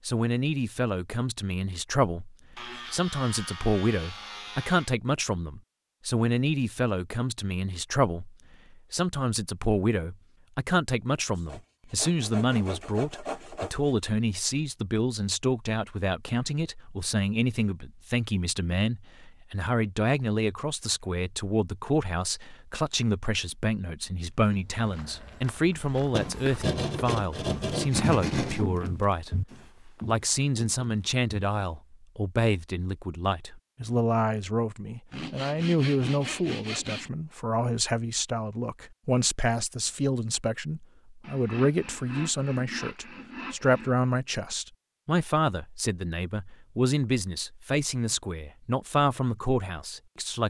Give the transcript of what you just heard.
So when a needy fellow comes to me in his trouble, sometimes it's a poor widow, I can't take much from them. So when a needy fellow comes to me in his trouble, sometimes it's a poor widow, I can't take much from them. As soon as the money was brought, the tall attorney seized the bills and stalked out without counting it or saying anything but "Thank you, Mr. Man," and hurried diagonally across the square toward the courthouse, clutching the precious banknotes in his bony talons, and freed from all that's earthy, vile, seems hallowed, pure and bright, like scenes in some enchanted isle, or bathed in liquid light. His little eyes roved me, and I knew he was no fool, this Dutchman, for all his heavy, stolid look. Once past this field inspection, I would rig it for use under my shirt, strapped around my chest. "My father," said the neighbour, "was in business, facing the square, not far from the courthouse, like